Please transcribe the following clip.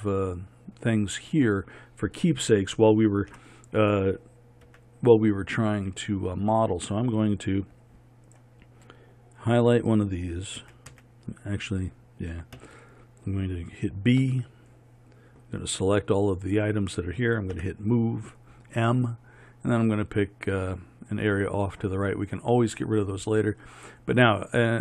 things here for keepsakes while we were trying to model. So I'm going to highlight one of these. Actually, yeah, I'm going to hit B. I'm going to select all of the items that are here. I'm going to hit Move, M, and then I'm going to pick an area off to the right. We can always get rid of those later. But now,